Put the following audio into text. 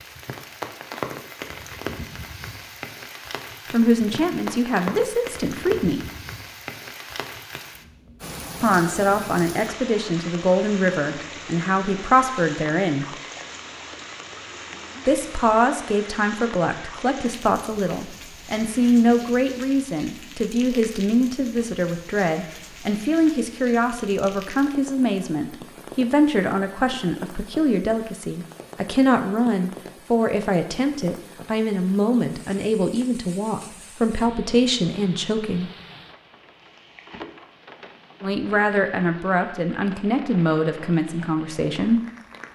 From whose enchantments you have this instant freed me. Hans set off on an expedition to the Golden River, and how he prospered therein. This pause gave time for Gluck to collect his thoughts a little, and seeing no great reason to view his diminutive visitor with dread, and feeling his curiosity overcome his amazement, he ventured on a question of peculiar delicacy. I cannot run, for if I attempt it, I am in a moment unable even to walk, from palpitation and choking. Rather an abrupt and unconnected mode of commencing conversation,